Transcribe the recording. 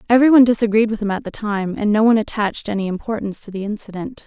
Everyone disagreed with him at the time, and no one attached any importance to the incident.